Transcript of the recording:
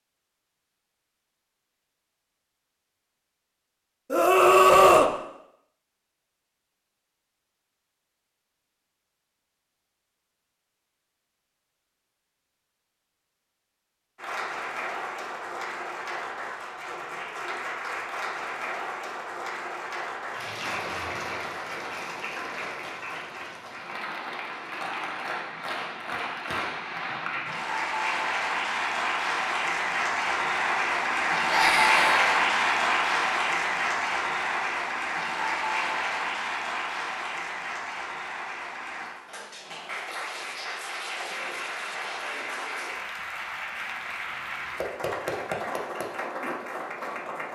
(no speech)